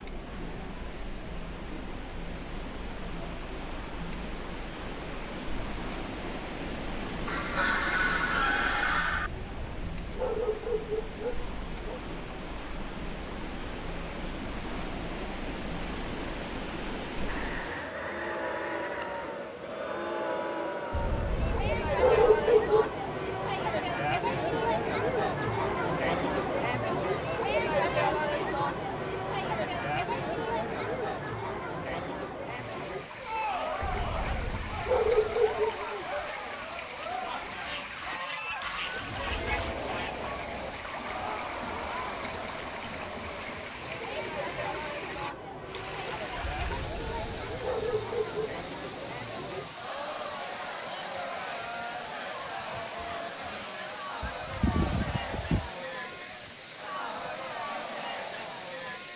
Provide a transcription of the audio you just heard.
(no speech)